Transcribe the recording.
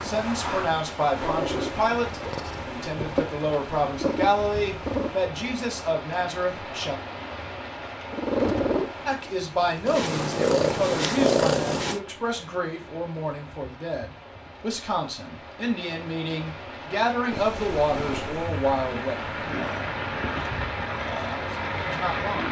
Sentence pronounced by Pontius Pilate, intendant of the lower province of Galilee, that Jesus of Nazareth shall. Black is by no means the only color used by them to express grief or mourning for the dead. Wisconsin, Indian, meaning gathering of the waters or wild weather. He's not wrong.